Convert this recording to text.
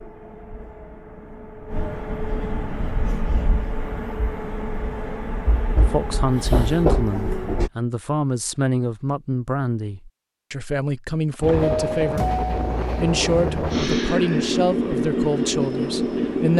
fox-hunting gentleman, and the farmer's smelling of mutton brandy. Your family coming forward to favor. In short, with a parting shove of their cold shoulders.